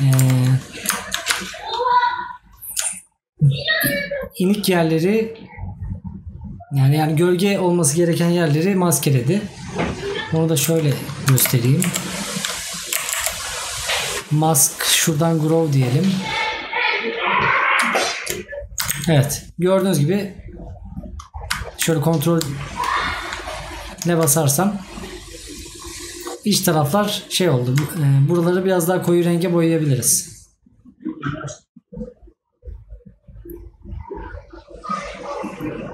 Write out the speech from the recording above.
inik yerleri, yani gölge olması gereken yerleri maskeledi. Onu da şöyle göstereyim. Mask, şuradan grow diyelim. Evet, gördüğünüz gibi şöyle kontrol ne basarsam iç taraflar şey oldu. Buraları biraz daha koyu renge boyayabiliriz.